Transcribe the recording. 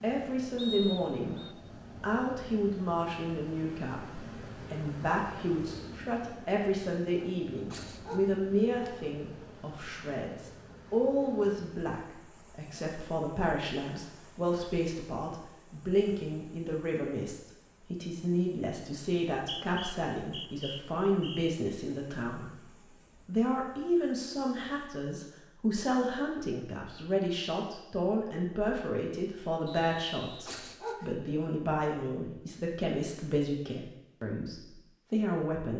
Every Sunday morning, out he would march in the new car, and back he would strut every Sunday evening with a mere thing of shreds. All was black, except for the parish lamps, well spaced apart, blinking in the river mist. It is needless to say that cab selling is a fine business in the town. There are even some hatters who sell hunting caps ready shot, torn and perforated for the bad shots. But the only buyer known is the chemist Bezuquet. They are weapons.